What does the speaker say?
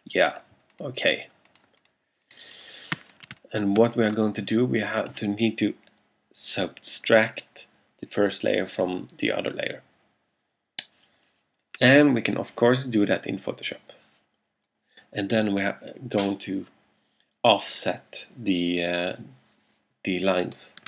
Yeah, okay. And what we are going to do, we need to subtract the first layer from the other layer. And we can of course do that in Photoshop. And then we are going to offset the lines.